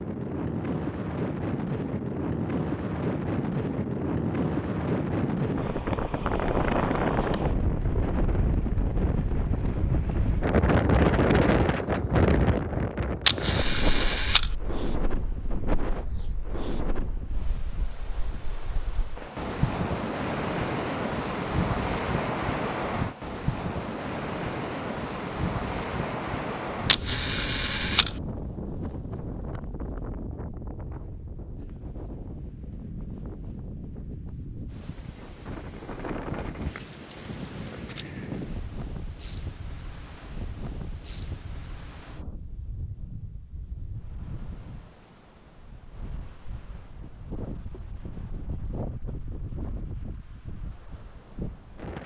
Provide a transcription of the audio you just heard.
(no speech)